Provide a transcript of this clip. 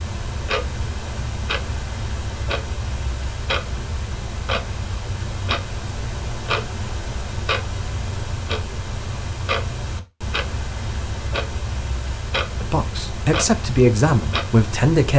Box, except to be examined with tender care.